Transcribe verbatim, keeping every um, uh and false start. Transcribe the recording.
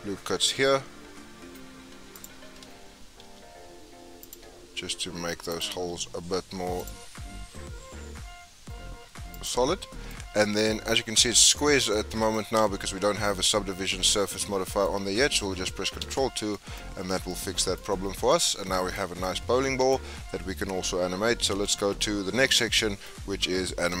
blue cuts here, just to make those holes a bit more solid. And then as you can see, it's squares at the moment now because we don't have a subdivision surface modifier on there yet, so we'll just press control two and that will fix that problem for us. And now we have a nice bowling ball that we can also animate. So let's go to the next section, which is animate.